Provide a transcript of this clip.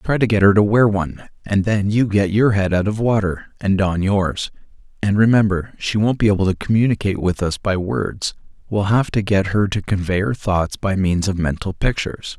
Try to get her to wear one, and then you get your head out of water and don yours. And remember, she won't be able to communicate with us by words. We'll have to get her to convey her thoughts by means of mental pictures.